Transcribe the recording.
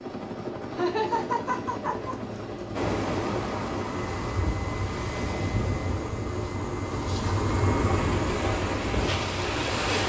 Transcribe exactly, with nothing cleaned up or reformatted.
(no speech)